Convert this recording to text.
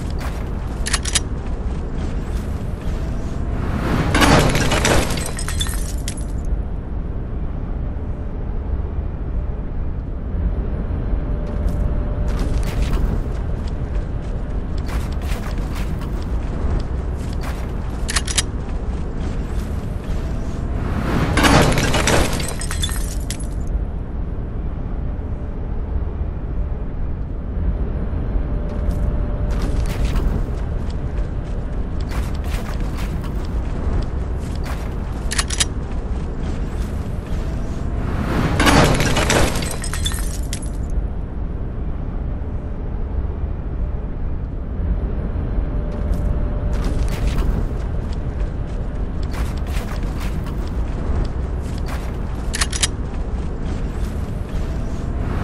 (no speech)